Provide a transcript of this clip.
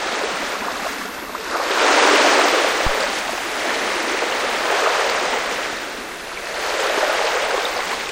(no speech)